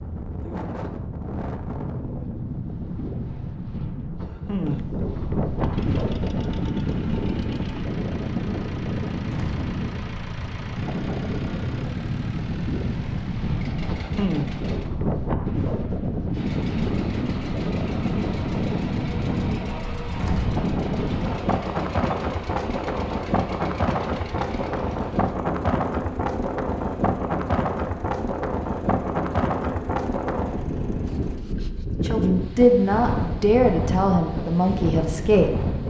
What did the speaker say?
Hmm. Hmm. Children did not dare to tell him that the monkey had escaped.